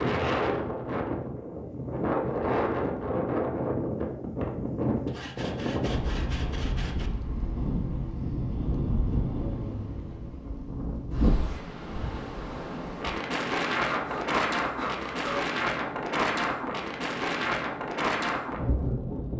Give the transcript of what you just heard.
(no speech)